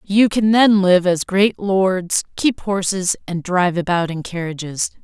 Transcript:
You can then live as great lords, keep horses, and drive about in carriages.